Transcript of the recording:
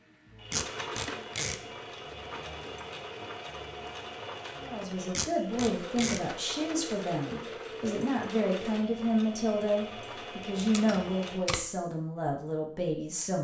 Charles was a good boy to think about shoes for them. Is it not very kind of him, Matilda? Because you know little boys seldom love little babies so